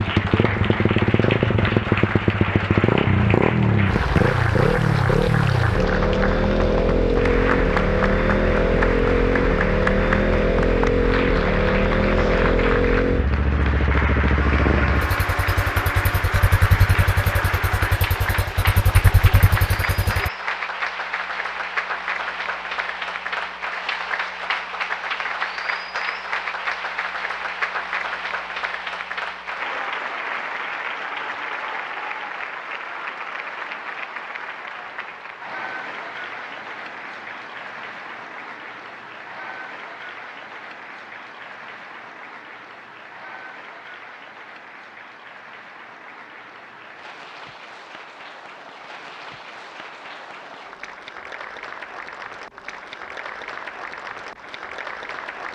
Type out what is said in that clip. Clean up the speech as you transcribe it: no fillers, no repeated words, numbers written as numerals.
(no speech)